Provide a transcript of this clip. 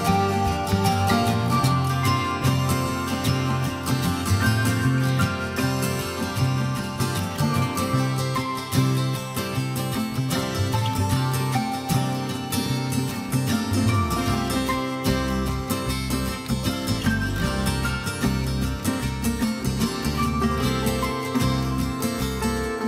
(no speech)